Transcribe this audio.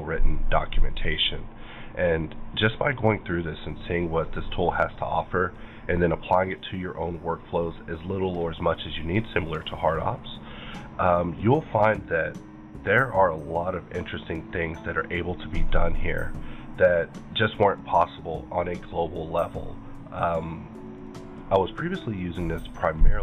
written documentation. And just by going through this and seeing what this tool has to offer and then applying it to your own workflows as little or as much as you need, similar to HardOps, you'll find that there are a lot of interesting things that are able to be done here that just weren't possible on a global level. I was previously using this primarily